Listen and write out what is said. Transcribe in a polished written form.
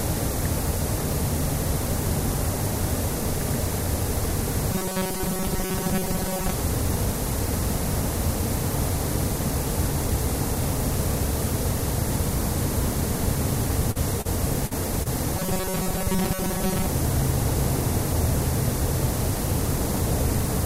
(no speech)